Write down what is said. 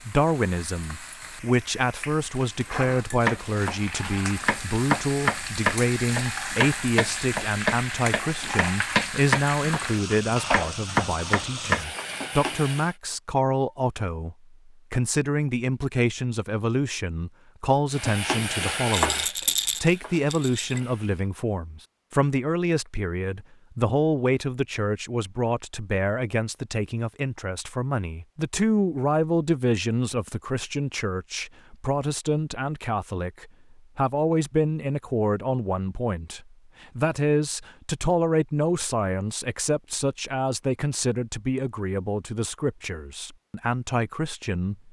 Darwinism, which at first was declared by the clergy to be brutal, degrading, atheistic, and anti-Christian, is now included as part of the Bible teaching. Dr. Max Carl Otto, considering the implications of evolution, calls attention to the following. Take the evolution of living forms. From the earliest period, the whole weight of the church was brought to bear against the taking of interest for money. The two rival divisions of the Christian church, Protestant and Catholic, have always been in accord on one point. That is, to tolerate no science except such as they considered to be agreeable to the Scriptures. Anti-Christian